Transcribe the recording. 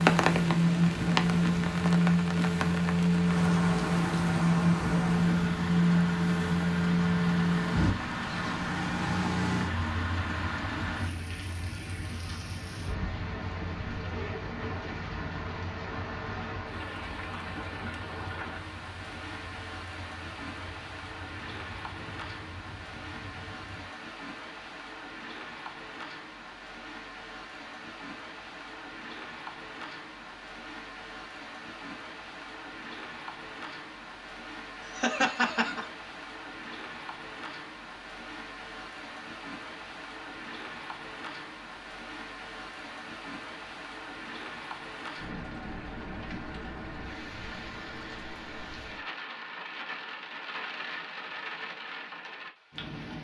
(no speech)